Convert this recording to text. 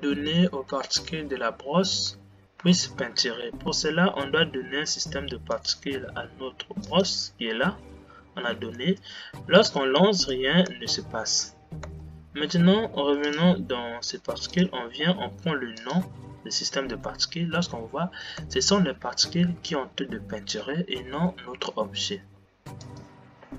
donner aux particules de la brosse puissent peinturer. Pour cela, on doit donner un système de particules à notre brosse qui est là. On a donné. Lorsqu'on lance, rien ne se passe. Maintenant, revenons dans ces particules. On vient, on prend le nom du système de particules. Lorsqu'on voit, ce sont les particules qui ont de peinturer et non notre objet.